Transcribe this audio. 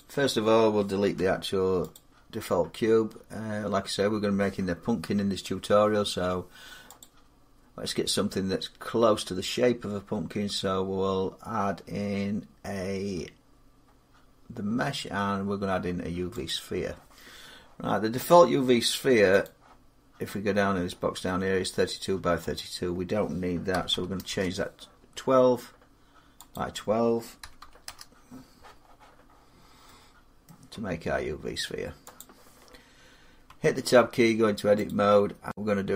First of all, we'll delete the actual default cube. Like I said, we're going to be making the pumpkin in this tutorial, so let's get something that's close to the shape of a pumpkin. So we'll add in the mesh, and we're going to add in a UV sphere. Right, the default UV sphere, if we go down in this box down here, is 32 by 32. We don't need that, so we're going to change that to 12 by 12 to make our UV sphere. Hit the tab key, go into edit mode, and we're going to do